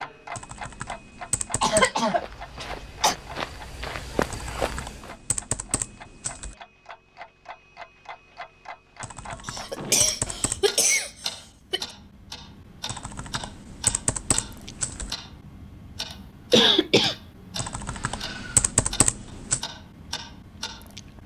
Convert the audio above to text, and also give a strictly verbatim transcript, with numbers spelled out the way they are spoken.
(no speech)